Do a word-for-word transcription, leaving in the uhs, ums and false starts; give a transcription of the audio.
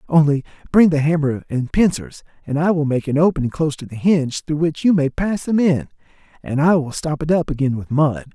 Only bring the hammer and pincers, and I will make an opening close to the hinge through which you may pass them in, and I will stop it up again with mud.